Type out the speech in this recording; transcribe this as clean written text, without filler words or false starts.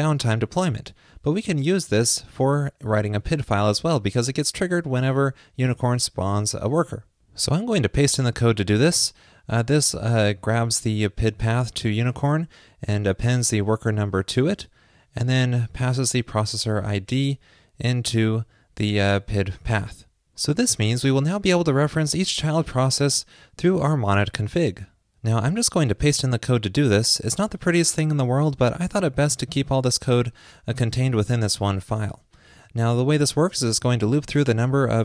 downtime deployment. But we can use this for writing a PID file as well, because it gets triggered whenever Unicorn spawns a worker. So I'm going to paste in the code to do this. This grabs the PID path to Unicorn and appends the worker number to it, and then passes the processor ID into the PID path. So this means we will now be able to reference each child process through our monet config. Now I'm just going to paste in the code to do this. It's not the prettiest thing in the world, but I thought it best to keep all this code contained within this one file. Now the way this works is it's going to loop through the number of